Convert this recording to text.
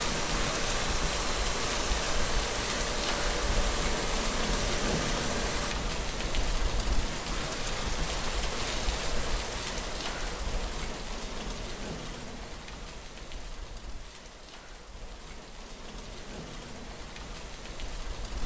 (no speech)